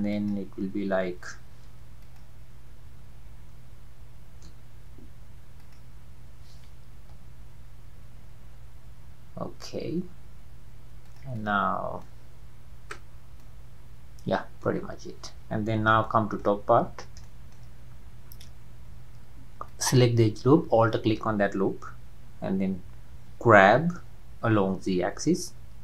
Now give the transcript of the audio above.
then it will be like okay, and now yeah, pretty much it. And then now come to top part, select the edge loop, alt click on that loop, and then grab along z axis